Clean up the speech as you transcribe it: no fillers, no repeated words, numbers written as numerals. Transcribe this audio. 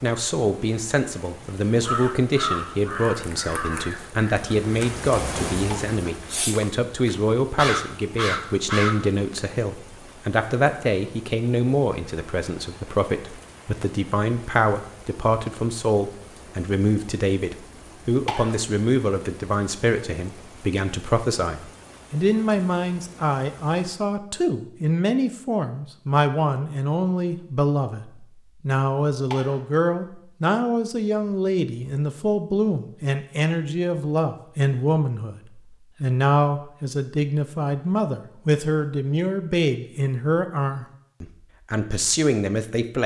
Now Saul, being sensible of the miserable condition he had brought himself into, and that he had made God to be his enemy, he went up to his royal palace at Gibeah, which name denotes a hill. And after that day he came no more into the presence of the prophet, but the divine power departed from Saul, and removed to David, who, upon this removal of the divine spirit to him, began to prophesy. And in my mind's eye I saw too, in many forms, my one and only beloved, now as a little girl, now as a young lady in the full bloom and energy of love and womanhood, and now as a dignified mother with her demure babe in her arm, and pursuing them as they fled.